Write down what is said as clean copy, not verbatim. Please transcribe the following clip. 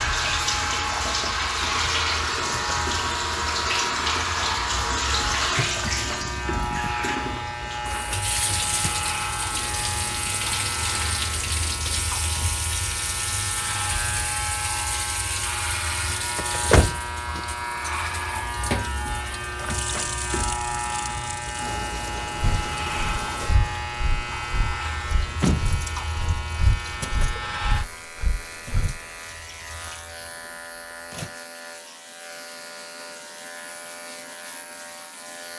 (no speech)